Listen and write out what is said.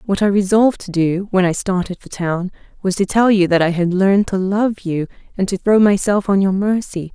What I resolved to do when I started for town was to tell you that I had learned to love you and to throw myself on your mercy.